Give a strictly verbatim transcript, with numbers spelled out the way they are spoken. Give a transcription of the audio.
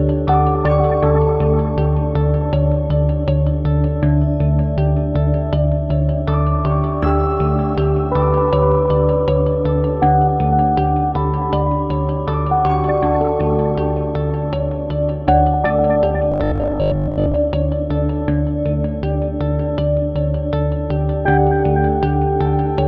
(no speech)